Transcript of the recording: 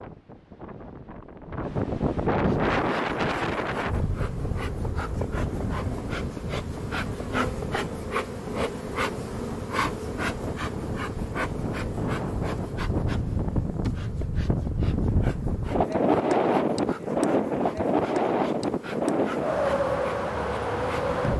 (no speech)